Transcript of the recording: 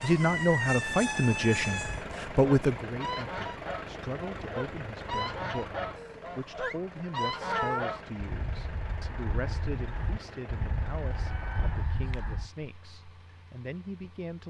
He did not know how to fight the magician, but with a great effort, struggled to open his black book, which told him what spells to use. He rested and feasted in the palace of the King of the Snakes, and then he began to